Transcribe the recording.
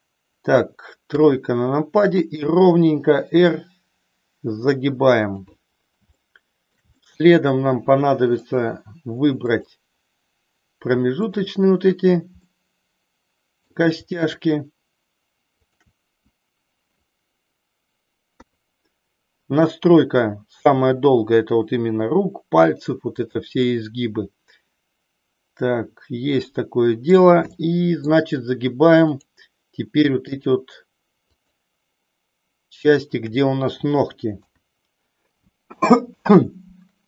Так, тройка на нападе и ровненько R загибаем. Следом нам понадобится выбрать промежуточные вот эти костяшки. Настройка самая долгая, это вот именно рук, пальцев, вот это все изгибы. Так, есть такое дело. И значит загибаем теперь вот эти вот части, где у нас ногти.